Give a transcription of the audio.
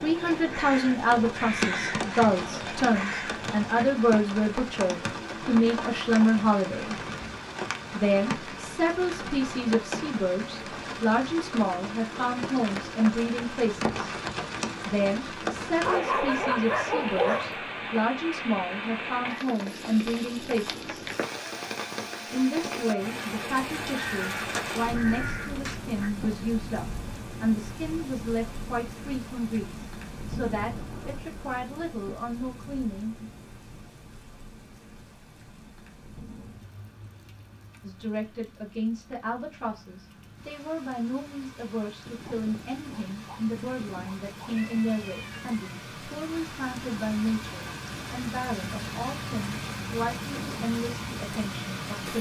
300,000 albatrosses, gulls, terns, and other birds were butchered to make a Schlummer holiday. There, several species of seabirds, large and small, have found homes and breeding places. There, several species of seabirds, large and small, have found homes and breeding places. In this way, the fatty tissue lying next to the skin was used up, and the skin was left quite free from grease, so that it required little or no cleaning. Was directed against the albatrosses. They were by no means averse to killing anything in the bird line that came in their way, and totally planted by nature and barren of all things likely to enlist the attention of